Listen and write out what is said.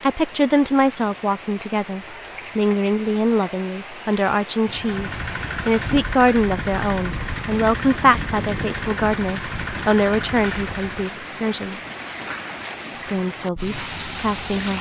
I pictured them to myself walking together, lingeringly and lovingly, under arching trees, in a sweet garden of their own, and welcomed back by their faithful gardener on their return from some brief excursion, exclaimed Sylvie, clasping her